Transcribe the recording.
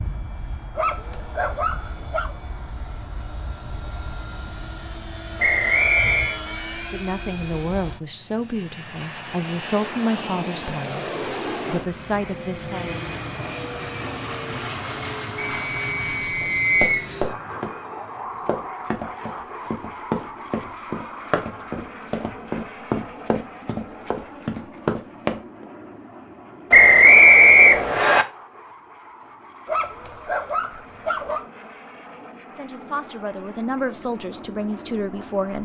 But nothing in the world was so beautiful as the Sultan my father's palace. But the sight of this hall... sent his foster brother with a number of soldiers to bring his tutor before him.